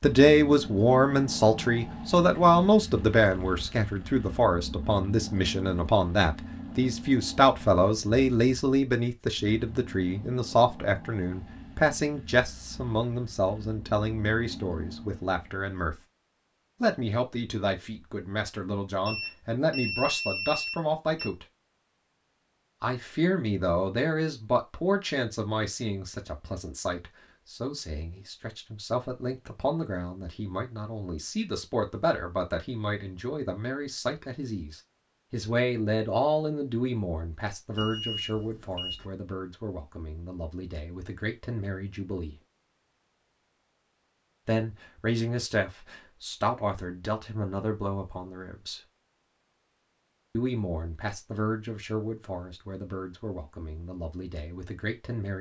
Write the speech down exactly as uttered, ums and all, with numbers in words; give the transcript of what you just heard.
The day was warm and sultry, so that while most of the band were scattered through the forest upon this mission and upon that, these few stout fellows lay lazily beneath the shade of the tree in the soft afternoon, passing jests among themselves and telling merry stories with laughter and mirth. "Let me help thee to thy feet, good Master Little John, and let me brush the dust from off thy coat. I fear me, though, there is but poor chance of my seeing such a pleasant sight." So saying, he stretched himself at length upon the ground, that he might not only see the sport the better, but that he might enjoy the merry sight at his ease. His way led all in the dewy morn, past the verge of Sherwood Forest, where the birds were welcoming the lovely day with a great and merry jubilee. Then, raising his staff, stout Arthur dealt him another blow upon the ribs. Dewy morn, past the verge of Sherwood Forest, where the birds were welcoming the lovely day with a great and merry